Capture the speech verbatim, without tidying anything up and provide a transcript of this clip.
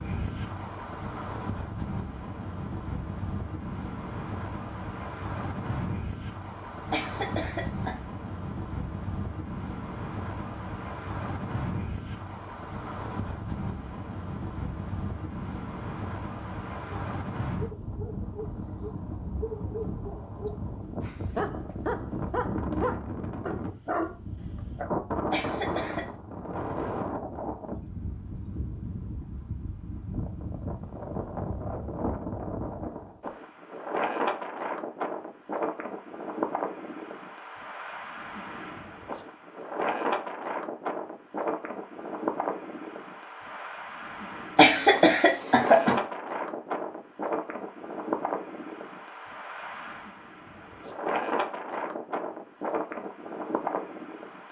(no speech)